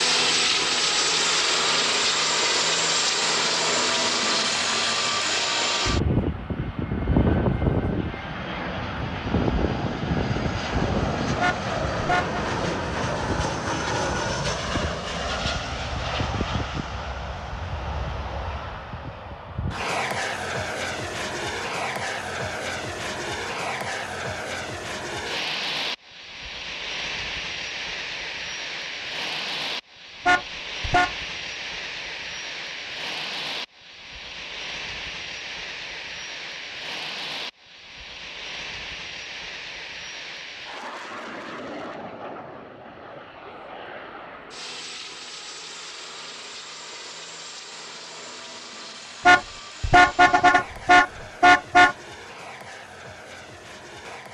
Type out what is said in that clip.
(no speech)